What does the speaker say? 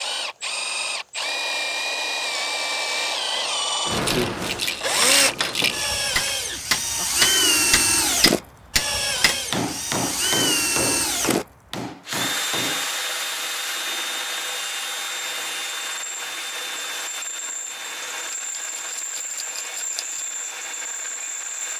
(no speech)